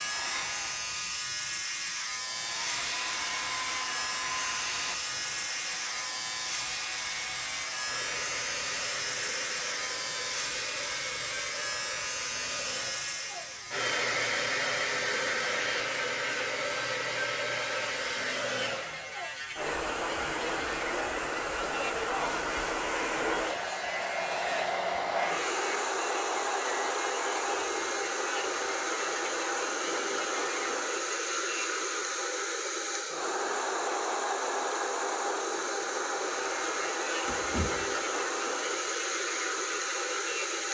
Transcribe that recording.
(no speech)